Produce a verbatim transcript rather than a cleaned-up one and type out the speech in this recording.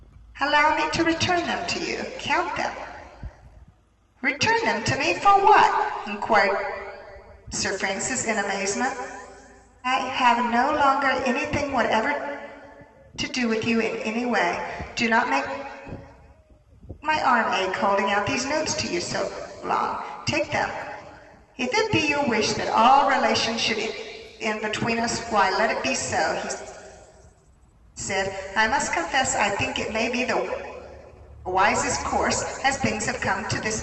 Allow me to return them to you. Count them. Return them to me for what? Inquired Sir Francis in amazement. I have no longer anything whatever to do with you in any way. Do not make my arm ache holding out these notes to you so long. Take them. If it be your wish that all relations should end between us, why, let it be so, he said. I must confess I think it may be the wisest course, as things have come to this